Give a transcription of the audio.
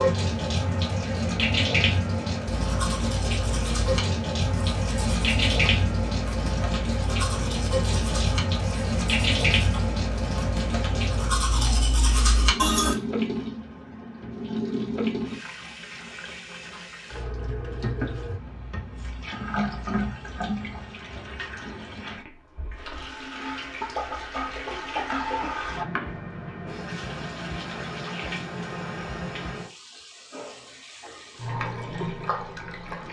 (no speech)